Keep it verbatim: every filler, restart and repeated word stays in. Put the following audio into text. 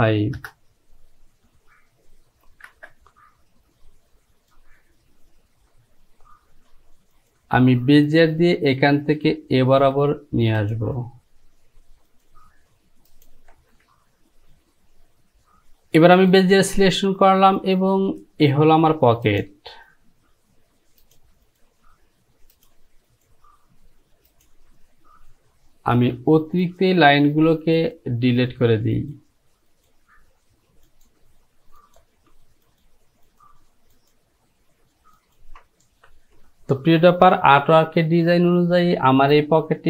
はいআমি Bezier দিয়ে এখান থেকে এ বরাবর নিয়ে আসব এবার আমি বেজিয়ার সিলেকশন করলাম এবং এ হলো আমার পকেট আমি অতিরিক্ত লাইনগুলোকে ডিলিট করে দিই তো প্রিয় ডপার আর্টওয়ার্কের ডিজাইন অনুযায়ী আমার এই পকেটটি